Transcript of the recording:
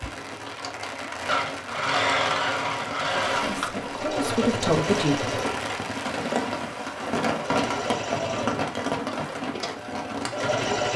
Of course would have told the Duke.